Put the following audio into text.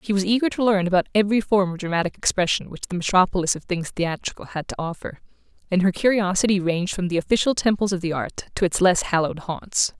He was eager to learn about every form of dramatic expression which the metropolis of things theatrical had to offer, and her curiosity ranged from the official temples of the art to its less hallowed haunts.